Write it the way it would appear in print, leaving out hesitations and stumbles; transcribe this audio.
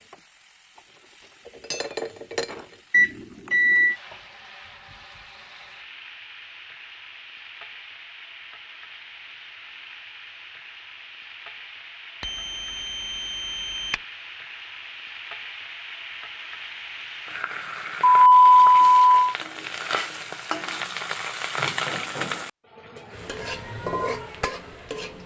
(no speech)